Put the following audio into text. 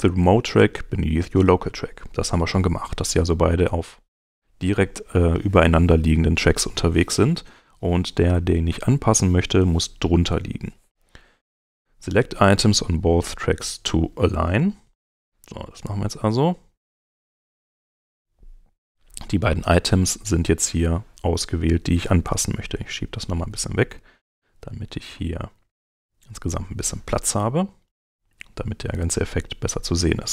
the remote track beneath your local track. Das haben wir schon gemacht, dass sie also beide auf direkt übereinander liegenden Tracks unterwegs sind und den ich anpassen möchte, muss drunter liegen. Select items on both tracks to align. So, das machen wir jetzt also. Die beiden Items sind jetzt hier ausgewählt, die ich anpassen möchte. Ich schiebe das nochmal ein bisschen weg, damit ich hier insgesamt ein bisschen Platz habe, damit der ganze Effekt besser zu sehen ist.